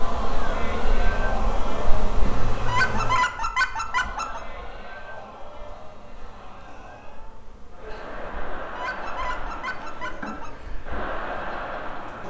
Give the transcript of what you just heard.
(no speech)